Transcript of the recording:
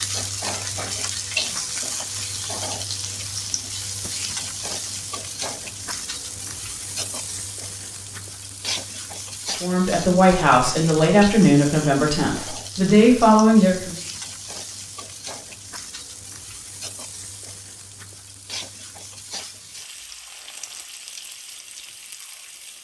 Formed at the White House in the late afternoon of November 10th, the day following their